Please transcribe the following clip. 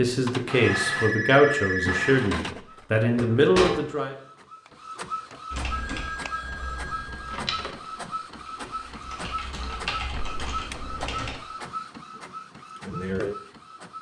This is the case, for the gauchos assured me that in the middle of the drive... And there